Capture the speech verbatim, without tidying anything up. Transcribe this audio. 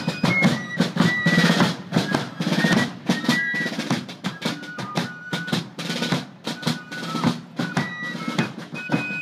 (no speech)